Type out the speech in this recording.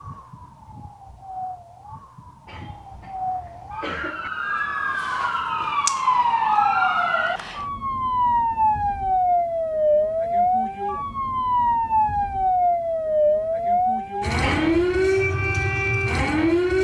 (no speech)